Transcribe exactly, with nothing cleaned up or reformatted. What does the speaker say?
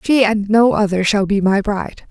She and no other shall be my bride.